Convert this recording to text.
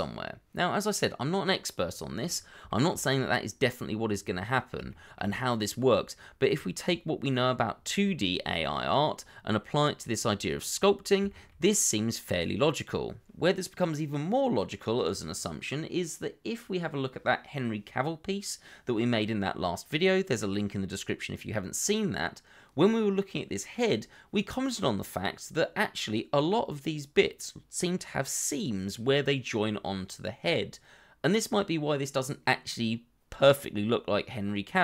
somewhere. Now, as I said, I'm not an expert on this. I'm not saying that that is definitely what is going to happen and how this works, but if we take what we know about 2D AI art and apply it to this idea of sculpting, this seems fairly logical. Where this becomes even more logical as an assumption is that if we have a look at that Henry Cavill piece that we made in that last video, there's a link in the description if you haven't seen that, when we were looking at this head, we commented on the fact that actually a lot of these bits seem to have seams where they join onto the head. And this might be why this doesn't actually perfectly look like Henry Cavill.